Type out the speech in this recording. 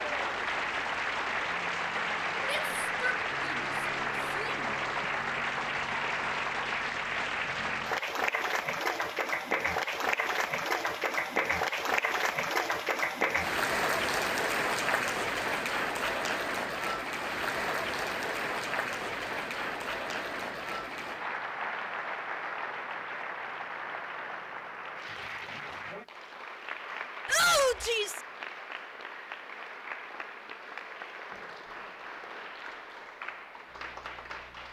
Jeez!